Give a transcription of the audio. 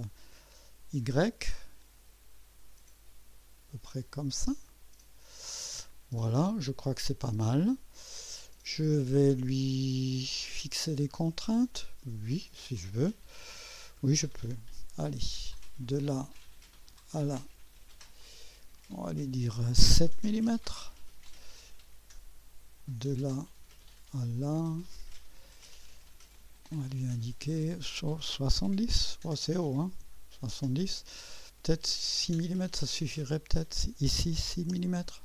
Y, à peu près comme ça. Voilà, je crois que c'est pas mal. Je vais lui fixer des contraintes. Oui, si je veux. Oui, je peux. Allez, de là à là. On va lui dire 7 mm. De là à là. On va lui indiquer 70. Oh, c'est haut, hein. 70. Peut-être 6 mm, ça suffirait peut-être. Ici, 6 mm.